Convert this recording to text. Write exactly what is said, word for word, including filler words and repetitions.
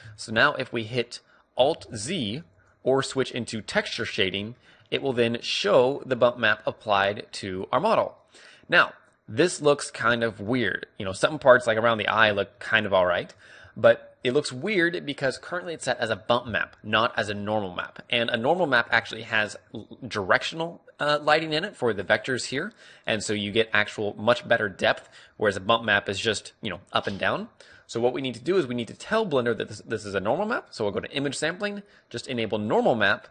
So now if we hit Alt Z or switch into texture shading, it will then show the bump map applied to our model. Now, this looks kind of weird. You know, some parts like around the eye look kind of all right, but it looks weird because currently it's set as a bump map, not as a normal map. And a normal map actually has directional uh, lighting in it for the vectors here, and so you get actual much better depth, whereas a bump map is just, you know, up and down. So what we need to do is we need to tell Blender that this, this is a normal map. So we'll go to image sampling, just enable normal map,